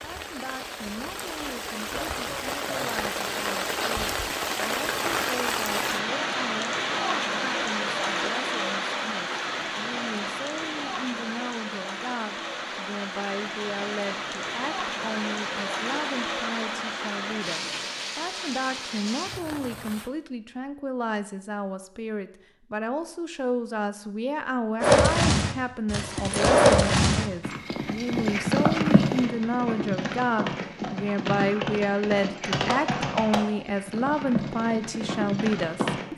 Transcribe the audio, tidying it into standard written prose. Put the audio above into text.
Production modulation versus equalizer whereby they are led to act only as loving political leaders. Such doctrine not only completely tranquilizes our spirit, but also shows us where our highest happiness of residence is, namely solely in the knowledge of God, whereby we are led to act only as love and piety shall lead us.